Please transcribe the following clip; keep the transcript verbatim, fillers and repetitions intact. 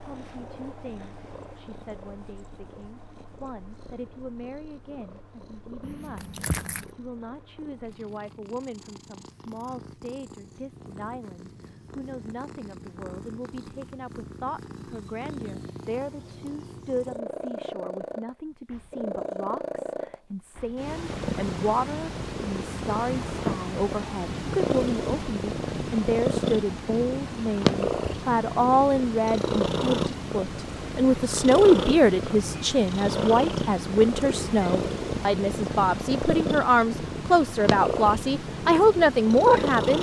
promise you two things," she said one day to the king. "One, that if you will marry again, as indeed you must, you will not choose as your wife a woman from some small stage or distant island, who knows nothing of the world and will be taken up with thoughts of her grandeur." There the two stood on the seashore with nothing to be seen but rocks and sand and water and the starry sky overhead. The good woman opened it, and there stood an old man, clad all in red from head to foot, and with a snowy beard at his chin as white as winter snow. Sighed Missus Bobbsey, putting her arms closer about Flossie. "I hope nothing more happens."